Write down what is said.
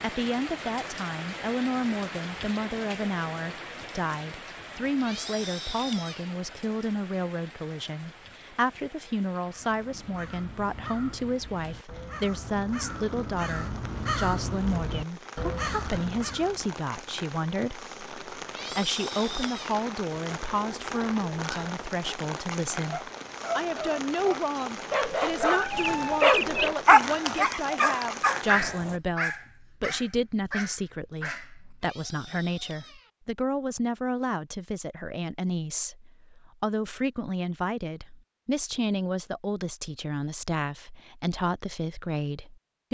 At the end of that time, Eleanor Morgan, the mother of an hour, died. 3 months later, Paul Morgan was killed in a railroad collision. After the funeral, Cyrus Morgan brought home to his wife their son's little daughter, Jocelyn Morgan. "What company has Josie got?" she wondered, as she opened the hall door and paused for a moment on the threshold to listen. "I have done no wrong. It is not doing wrong to develop the one gift I have." Jocelyn rebelled, but she did nothing secretly. That was not her nature. The girl was never allowed to visit her Aunt Annice, although frequently invited. Miss Channing was the oldest teacher on the staff and taught the 5th grade.